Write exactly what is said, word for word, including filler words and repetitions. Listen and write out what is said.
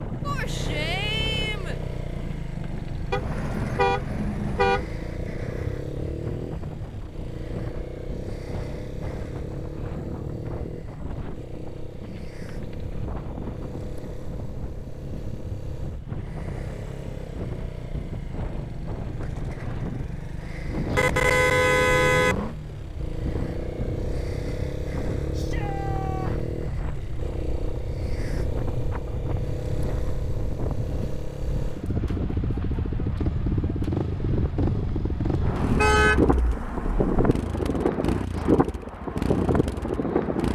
For shame!